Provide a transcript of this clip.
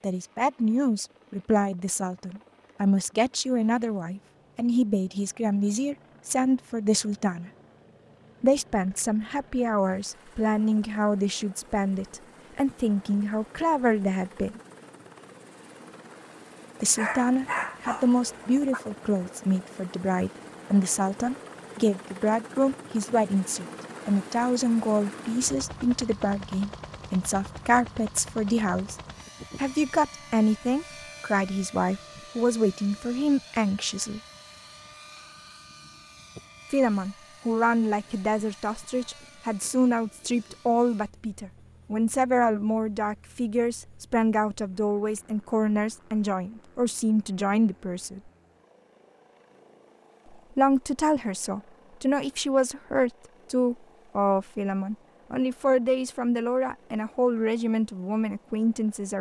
"That is bad news," replied the Sultan. "I must get you another wife," and he bade his Grand Vizier send for the Sultana. They spent some happy hours planning how they should spend it, and thinking how clever they had been. The Sultana had the most beautiful clothes made for the bride, and the Sultan gave the bridegroom his wedding suit and 1,000 gold pieces into the bargain, and soft carpets for the house. "Have you got anything?" cried his wife, who was waiting for him anxiously. Philemon, who ran like a desert ostrich, had soon outstripped all but Peter, when several more dark figures sprang out of doorways and corners and joined, or seemed to join, the pursuit. "Longed to tell her so, to know if she was hurt too. Oh, Philemon, only 4 days from the Laura, and a whole regiment of women acquaintances are